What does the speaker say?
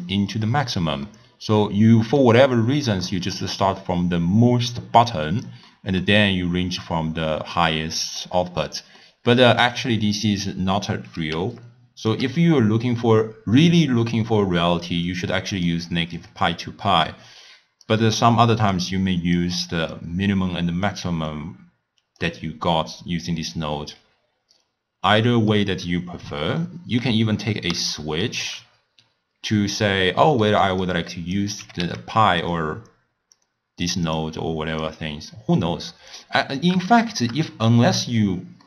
into the maximum. So you, for whatever reasons, you just start from the most bottom and then you range from the highest output. But actually this is not real. So if you are really looking for reality, you should actually use -pi to pi. But some other times you may use the minimum and the maximum that you got using this node. Either way that you prefer. You can even take a switch to say, oh, whether I would like to use the pi or this node or whatever things. Who knows? In fact, unless you